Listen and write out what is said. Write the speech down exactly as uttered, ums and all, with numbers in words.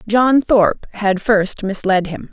John Thorpe had first misled him.